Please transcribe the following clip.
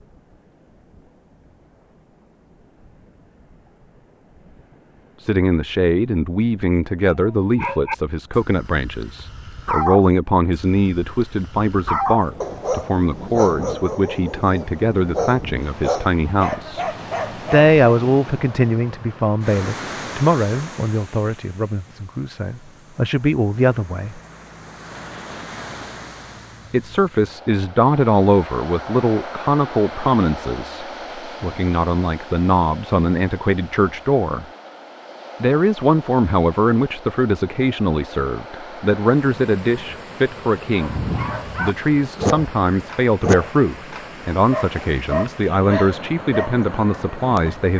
sitting in the shade and weaving together the leaflets of his coconut branches, or rolling upon his knee the twisted fibers of bark to form the cords with which he tied together the thatching of his tiny house. Today I was all for continuing to be farm bailiff. Tomorrow, on the authority of Robinson Crusoe, I should be all the other way. Its surface is dotted all over with little conical prominences, looking not unlike the knobs on an antiquated church door. There is one form, however, in which the fruit is occasionally served, that renders it a dish fit for a king. The trees sometimes fail to bear fruit, and on such occasions the islanders chiefly depend upon the supplies they have